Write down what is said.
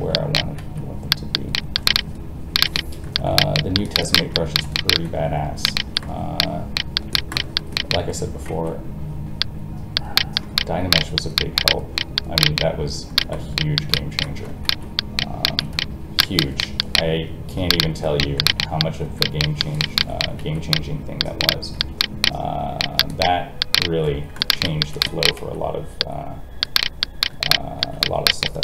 where I want them to be. The new Tessellate brush is pretty badass. Like I said before, Dynamesh was a big help. I mean, that was a huge game changer. Huge. I can't even tell you how much of a game-changing thing that was. That really changed the flow for a lot of stuff that